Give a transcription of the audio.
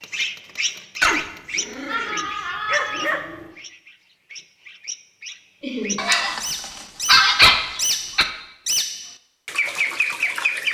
(no speech)